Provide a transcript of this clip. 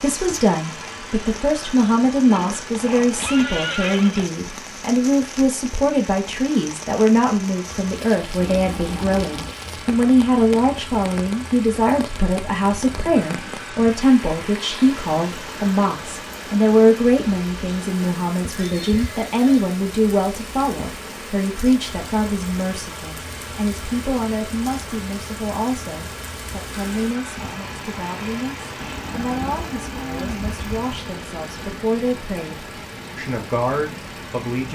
This was done, but the first Mohammedan mosque was a very simple affair indeed, and the roof was supported by trees that were not removed from the earth where they had been growing. And when he had a large following, he desired to put up a house of prayer, or a temple, which he called a mosque. And there were a great many things in Muhammad's religion that anyone would do well to follow, for he preached that God was merciful, and his people on earth must be merciful also, that cleanliness is next to godliness, and that all his followers must wash themselves before they pray. Of guard, of legion.